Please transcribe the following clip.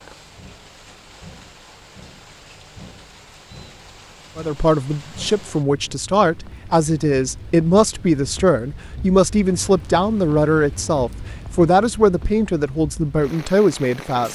Other part of the ship from which to start, as it must be the stern. You must even slip down the rudder itself, for that is where the painter that holds the boat in tow is made fast.